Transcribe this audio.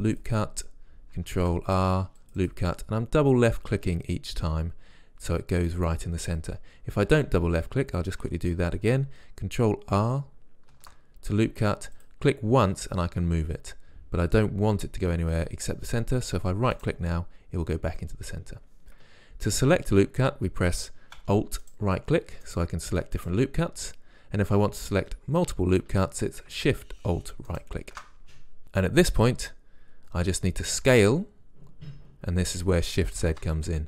loop cut, Control R, loop cut, and I'm double left clicking each time so it goes right in the center. If I don't double left click, I'll just quickly do that again. Control R to loop cut, click once and I can move it, but I don't want it to go anywhere except the center, so if I right click now, it will go back into the center. To select a loop cut, we press Alt right click so I can select different loop cuts, and if I want to select multiple loop cuts, it's Shift Alt right click. And at this point I just need to scale, and this is where Shift Z comes in.